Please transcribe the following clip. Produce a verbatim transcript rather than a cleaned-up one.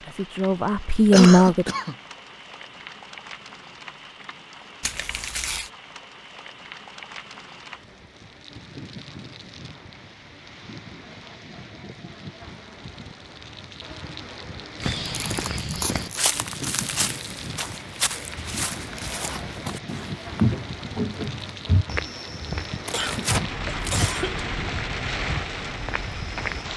As he drove up, he and Margaret...